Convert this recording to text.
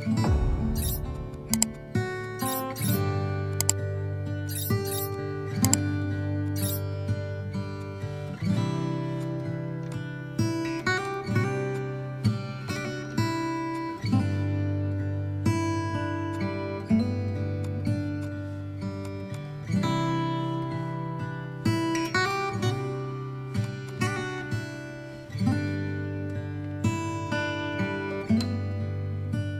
(no speech)